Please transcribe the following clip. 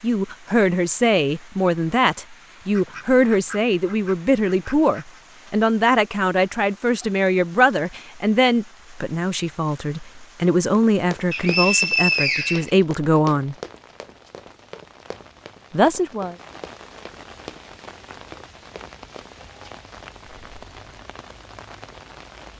You heard her say, more than that, you heard her say that we were bitterly poor. And on that account I tried first to marry your brother, and then—" But now she faltered, and it was only after a convulsive effort that she was able to go on. Thus it was.